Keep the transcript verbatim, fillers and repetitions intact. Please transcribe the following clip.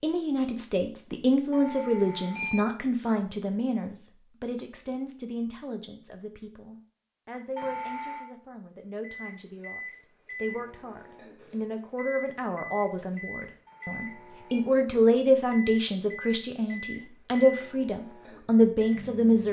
In the United States, the influence of religion is not confined to their manners, but it extends to the intelligence of the people. As they were as anxious as a farmer that no time should be lost, they worked hard, and in a quarter of an hour all was on board, in order to lay the foundations of Christianity and of freedom on the banks of the Missouri.